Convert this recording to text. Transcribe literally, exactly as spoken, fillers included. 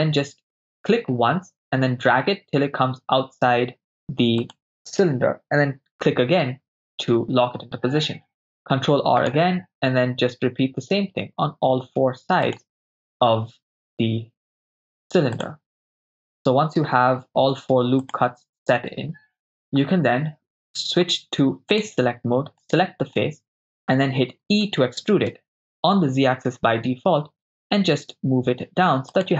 then just click once and then drag it till it comes outside the cylinder, and then click again to lock it into position. Control R again, and then just repeat the same thing on all four sides of the cylinder. So once you have all four loop cuts set in, you can then switch to face select mode, select the face, and then hit E to extrude it on the Z-axis by default, and just move it down so that you